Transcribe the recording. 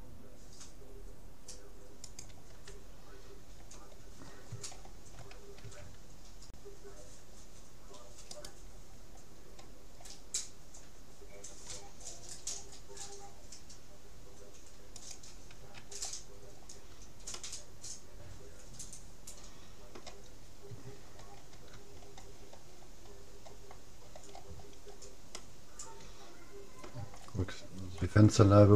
Die Fenster